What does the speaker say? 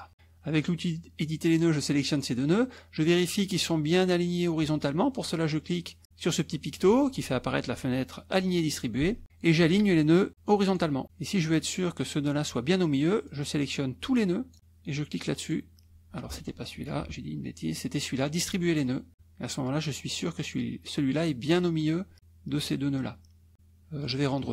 Avec l'outil éditer les nœuds, je sélectionne ces deux nœuds, je vérifie qu'ils sont bien alignés horizontalement, pour cela je clique sur ce petit picto qui fait apparaître la fenêtre aligner distribuer, et j'aligne les nœuds horizontalement. Et si je veux être sûr que ce nœud-là soit bien au milieu, je sélectionne tous les nœuds, et je clique là-dessus. Alors c'était pas celui-là, j'ai dit une bêtise, c'était celui-là, distribuer les nœuds. Et à ce moment-là, je suis sûr que celui-là est bien au milieu de ces deux nœuds-là. Je vais rendre